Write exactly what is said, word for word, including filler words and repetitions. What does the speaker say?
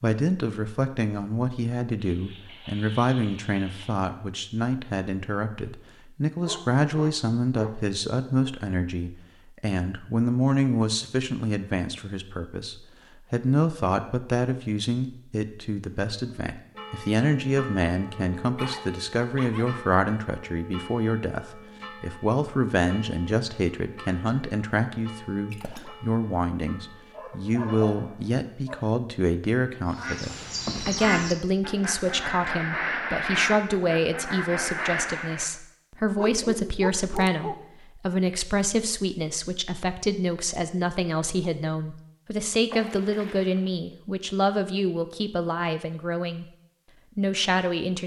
By dint of reflecting on what he had to do, and reviving a train of thought which night had interrupted, Nicholas gradually summoned up his utmost energy, and, when the morning was sufficiently advanced for his purpose, had no thought but that of using it to the best advantage. If the energy of man can compass the discovery of your fraud and treachery before your death, if wealth, revenge, and just hatred can hunt and track you through your windings, you will yet be called to a dear account for this. Again the blinking switch caught him, but he shrugged away its evil suggestiveness. Her voice was a pure soprano, of an expressive sweetness which affected Noakes as nothing else he had known. For the sake of the little good in me, which love of you will keep alive and growing. No shadowy inter